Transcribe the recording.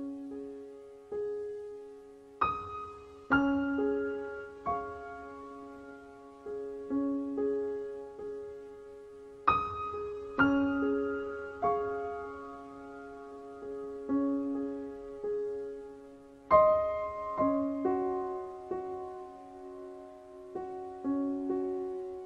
(no speech)